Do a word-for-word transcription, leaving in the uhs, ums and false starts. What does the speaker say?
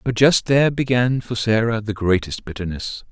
But just there began for Sarah the greatest bitterness.